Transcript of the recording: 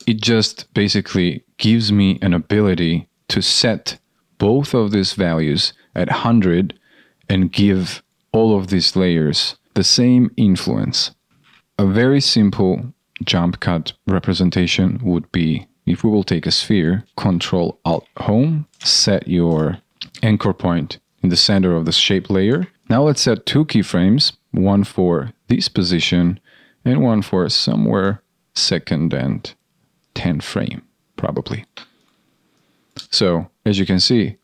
it just basically gives me an ability to set both of these values at 100 and give all of these layers the same influence. A very simple jump cut representation would be, if we will take a sphere, Ctrl-Alt-Home, set your anchor point in the center of the shape layer. Now let's set 2 keyframes, one for this position and one for somewhere 2nd and 10th frame, probably. So, as you can see,